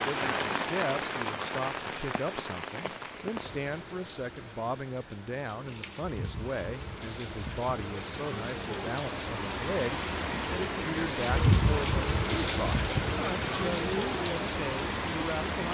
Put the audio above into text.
Looking for the steps, you would stop to pick up something, then stand for a second bobbing up and down in the funniest way, as if his body was so nicely balanced on his legs that it petered back and forth like a seesaw until you were okay.